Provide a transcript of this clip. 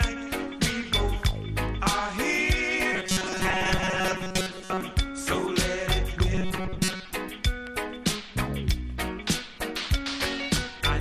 (no speech)